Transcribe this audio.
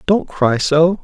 Don't cry so.